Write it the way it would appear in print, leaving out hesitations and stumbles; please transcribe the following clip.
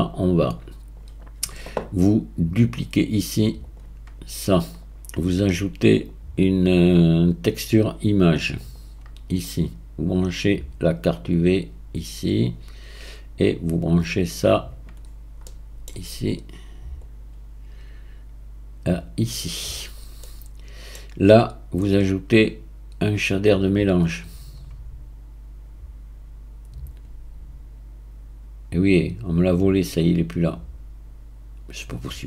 on va vous dupliquer ici ça, vous ajoutez une texture image ici, vous branchez la carte UV ici et vous branchez ça ici à ici. Là vous ajoutez un shader de mélange. Et oui, on me l'a volé, ça y est, il est plus là. C'est pas possible.